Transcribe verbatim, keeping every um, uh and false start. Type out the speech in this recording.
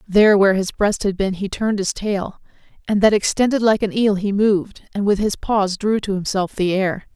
There where his breast had been he turned his tail, and that extended like an eel he moved, and with his paws drew to himself the air.